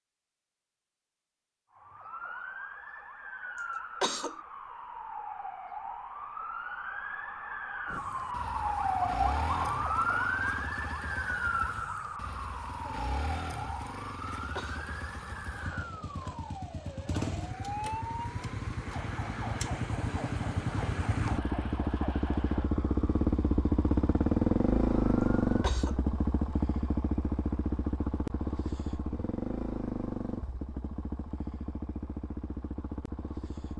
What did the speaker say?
(no speech)